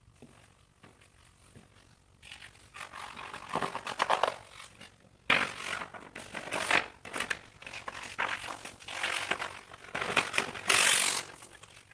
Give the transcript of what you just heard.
(no speech)